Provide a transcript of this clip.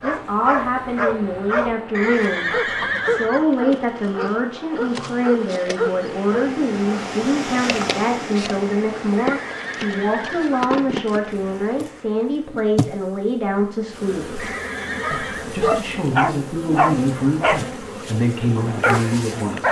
This all happened in the late afternoon. So late that the merchant in Cranberry who had ordered the leaves didn't count his bets until the next morning. He walked along the shore to a nice sandy place and lay down to sleep. Just to show him that we were waiting for each other, and then came over to me at once.